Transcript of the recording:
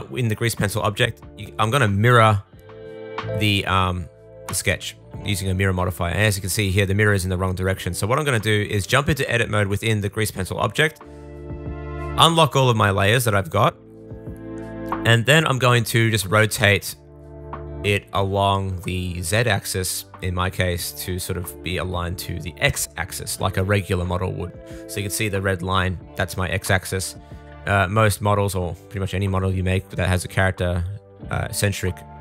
in the grease pencil object, I'm going to mirror the sketch using a mirror modifier. And as you can see here, the mirror is in the wrong direction. So what I'm going to do is jump into edit mode within the grease pencil object, unlock all of my layers that I've got, and then I'm going to just rotate it along the Z axis, in my case, to sort of be aligned to the X axis like a regular model would. So you can see the red line, that's my X axis. Most models, or pretty much any model you make that has a character centric